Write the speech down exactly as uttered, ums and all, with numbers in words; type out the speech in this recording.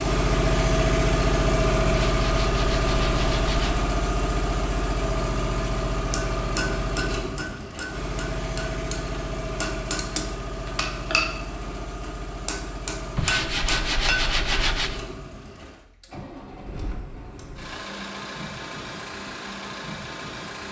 (no speech)